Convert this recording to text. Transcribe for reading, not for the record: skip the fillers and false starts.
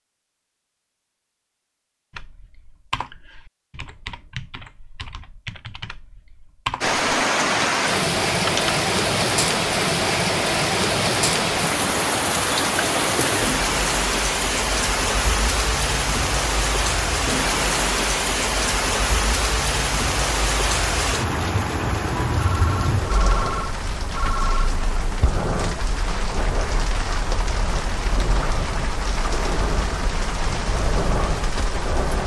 (no speech)